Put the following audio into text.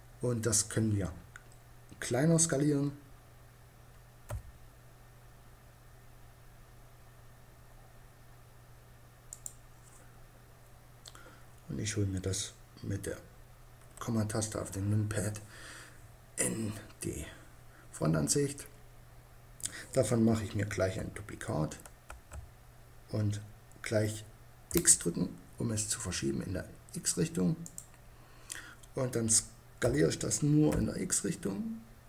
Und das können wir kleiner skalieren. Und ich hole mir das mit der Kommataste auf dem Numpad in die Frontansicht. Davon mache ich mir gleich ein Duplikat und gleich X drücken, um es zu verschieben in der X-Richtung. Und dann skaliere ich das nur in der X-Richtung